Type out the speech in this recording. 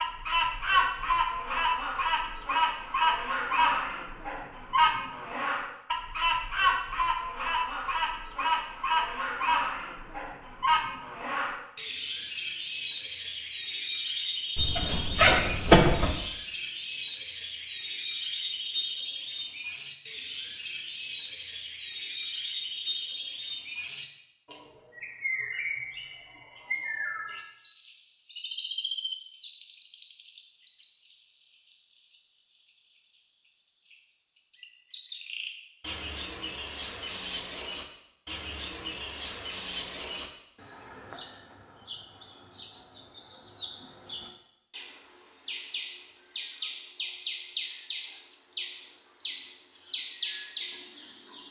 (no speech)